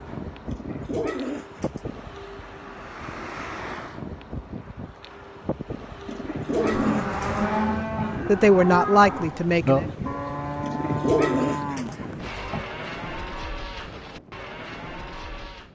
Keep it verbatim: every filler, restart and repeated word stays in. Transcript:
That they were not likely to make no. it.